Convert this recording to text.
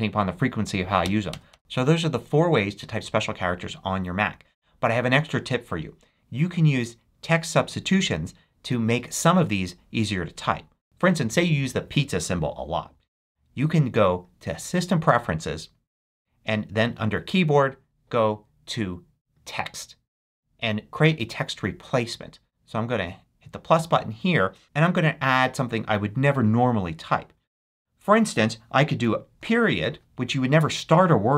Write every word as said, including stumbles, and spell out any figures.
depending upon the frequency of how I use them. So those are the four ways to type special characters on your Mac. But I have an extra tip for you. You can use text substitutions to make some of these easier to type. For instance, say you use the pizza symbol a lot. You can go to System Preferences and then under Keyboard go to Text and create a text replacement. So I'm going to hit the plus button here and I'm going to add something I would never normally type. For instance, I could do a period, which you would never start a word